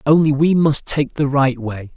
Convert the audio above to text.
Only we must take the right way.